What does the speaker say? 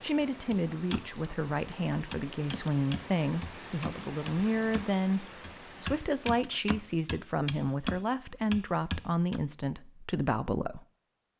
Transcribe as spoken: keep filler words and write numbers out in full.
She made a timid reach with her right hand for the gay swinging thing. He held it a little nearer, then, swift as light, she seized it from him with her left and dropped on the instant to the bow below.